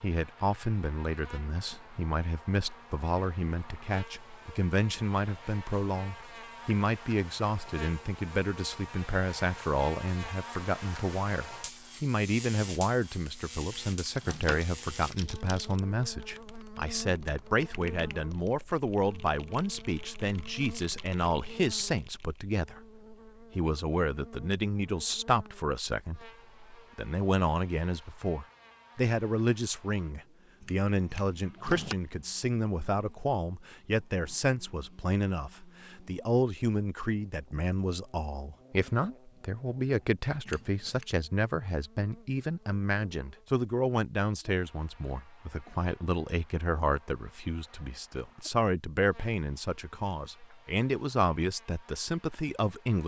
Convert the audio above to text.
He had often been later than this. He might have missed the volor he meant to catch. The convention might have been prolonged. He might be exhausted and think it better to sleep in Paris after all, and have forgotten to wire. He might even have wired to Mr. Phillips, and the secretary have forgotten to pass on the message. I said that Braithwaite had done more for the world by one speech than Jesus and all his saints put together. He was aware that the knitting needles stopped for a second. Then they went on again as before. They had a religious ring. The unintelligent Christian could sing them without a qualm, yet their sense was plain enough. The old human creed that man was all. If not, there will be a catastrophe such as never has been even imagined. So the girl went downstairs once more, with a quiet little ache at her heart that refused to be still, sorry to bear pain in such a cause. And it was obvious that the sympathy of England